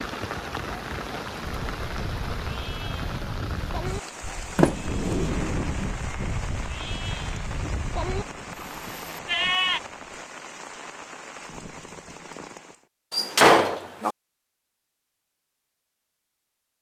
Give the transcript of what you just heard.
(no speech)